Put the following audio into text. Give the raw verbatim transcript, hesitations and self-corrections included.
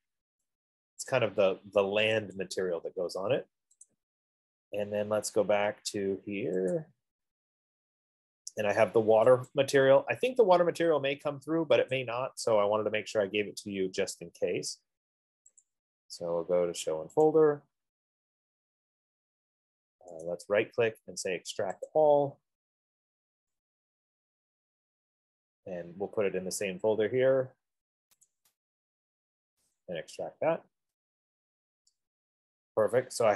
it's kind of the, the land material that goes on it. And then let's go back to here. And I have the water material. I think the water material may come through, but it may not. So I wanted to make sure I gave it to you just in case. So we'll go to show in folder. Uh, let's right click and say extract all. And we'll put it in the same folder here and extract that. Perfect. So I